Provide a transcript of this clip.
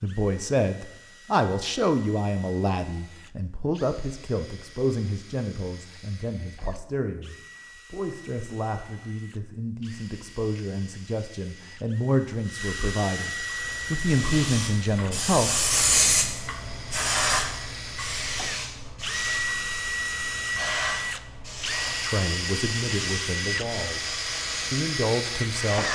The boy said, "I will show you I am a laddie," and pulled up his kilt, exposing his genitals and then his posterior. Boisterous laughter greeted this indecent exposure and suggestion, and more drinks were provided. With the improvement in general health, Trang was admitted within the walls. He indulged himself